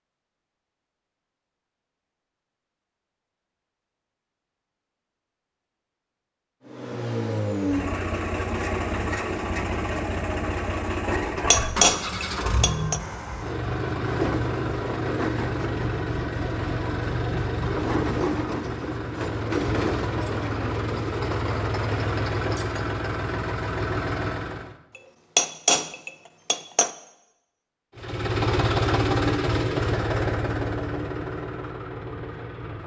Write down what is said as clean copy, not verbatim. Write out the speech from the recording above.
(no speech)